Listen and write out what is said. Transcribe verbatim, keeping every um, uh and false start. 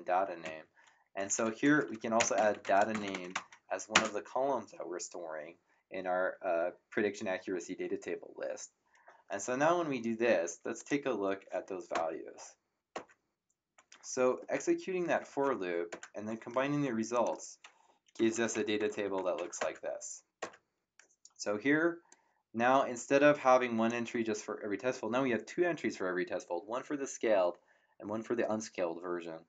data name. And so here we can also add data name as one of the columns that we're storing in our uh, prediction accuracy data table list. And so now when we do this, let's take a look at those values. So executing that for loop and then combining the results gives us a data table that looks like this. So here, now instead of having one entry just for every test fold, now we have two entries for every test fold, one for the scaled and one for the unscaled version.